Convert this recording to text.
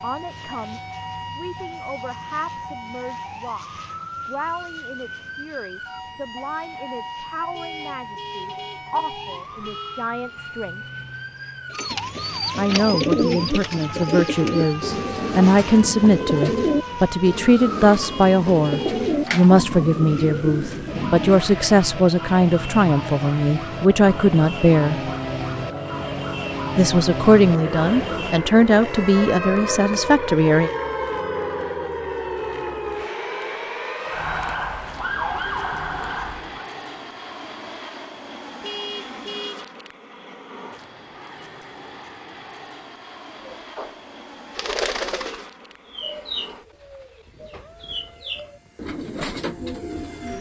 On it comes, sweeping over half-submerged rocks, growling in its fury, sublime in its towering majesty, awful in its giant strength. I know what the impertinence of virtue is, and I can submit to it, but to be treated thus by a whore... You must forgive me, dear Booth, but your success was a kind of triumph over me, which I could not bear. This was accordingly done, and turned out to be a very satisfactory arrangement.